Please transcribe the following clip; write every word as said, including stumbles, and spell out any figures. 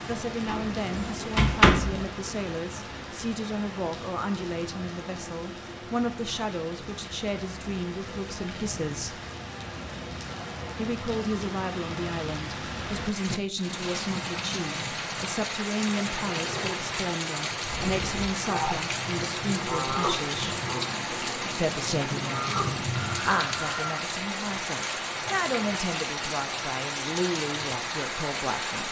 Thus every now and then he saw in fancy amid the sailors, seated on a rock or undulating in the vessel, one of the shadows which shared his dream with looks and kisses. He recalled his arrival on the island, his presentation to Osmotar chief, a subterranean palace full of splendor, an excellent supper, and the sweet old hashish. Pepper said he wanted to. I'm something of a sweet myself, and I don't intend to be thrashed by any lulu like your poor black one.